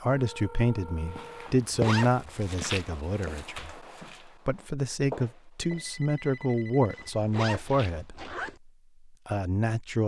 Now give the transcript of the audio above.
artist who painted me did so not for the sake of literature, but for the sake of 2 symmetrical warts on my forehead. A natural